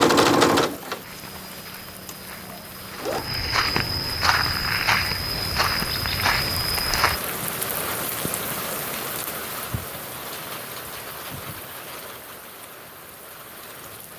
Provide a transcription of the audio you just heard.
(no speech)